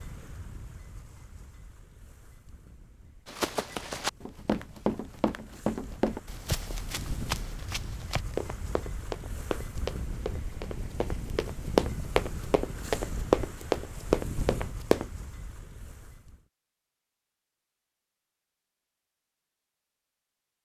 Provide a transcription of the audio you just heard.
(no speech)